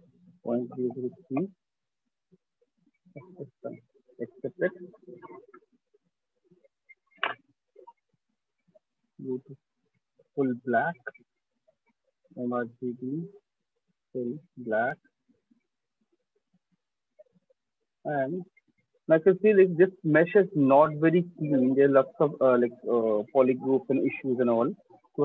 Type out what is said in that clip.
0.003 accepted. Go to full black, MRGB full black, and I can see like this mesh is not very clean. There are lots of polygroups and issues and all.